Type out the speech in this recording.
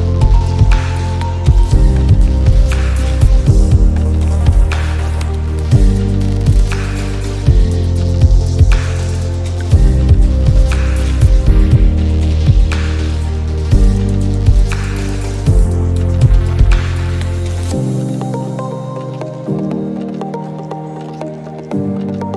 (no speech)